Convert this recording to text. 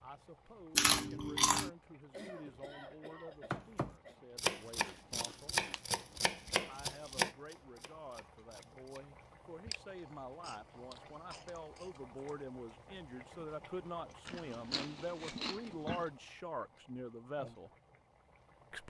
I suppose he can return to his duties on board of the steamer, said the waiter's consul. I have a great regard for that boy, for he saved my life once when I fell overboard and was injured so that I could not swim, and there were 3 large sharks near the vessel.